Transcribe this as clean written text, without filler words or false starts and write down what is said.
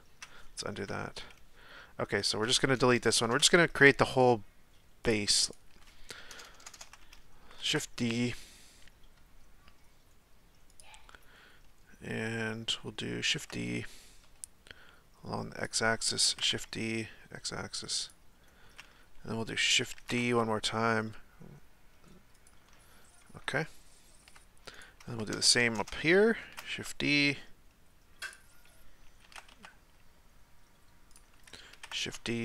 Let's undo that. Okay, so we're just going to delete this one. We're just going to create the whole base. Shift D. And we'll do Shift D along the x-axis, Shift D, x-axis. And then we'll do Shift D one more time. Okay. And we'll do the same up here, Shift D, Shift D.